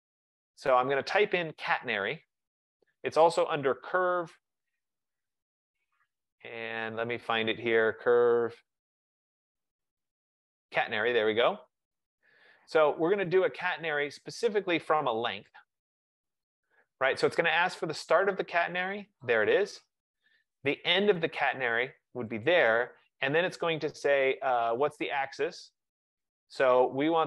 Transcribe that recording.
So I'm going to type in catenary. It's also under curve. And let me find it here, curve catenary, there we go. So we're going to do a catenary specifically from a length, right? So it's going to ask for the start of the catenary, there it is. The end of the catenary would be there, and then it's going to say, what's the axis? So we want